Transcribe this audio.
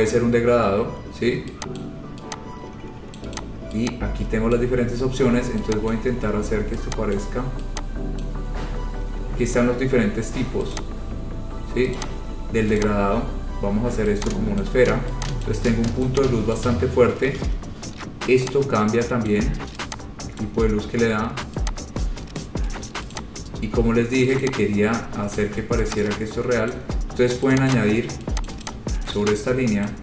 Puede ser un degradado, ¿sí? Y aquí tengo las diferentes opciones, entonces voy a intentar hacer que esto parezca. Aquí están los diferentes tipos, ¿sí? Del degradado. Vamos a hacer esto como una esfera. Entonces tengo un punto de luz bastante fuerte. Esto cambia también el tipo de luz que le da. Y como les dije que quería hacer que pareciera que esto es real, ustedes pueden añadir sobre esta línea